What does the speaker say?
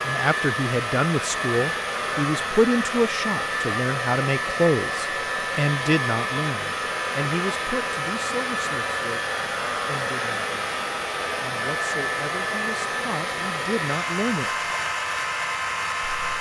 After he had done with school, he was put into a shop to learn how to make clothes, and did not learn. And he was put to do silversmith's work, and did not learn. And whatsoever he was taught, he did not learn it.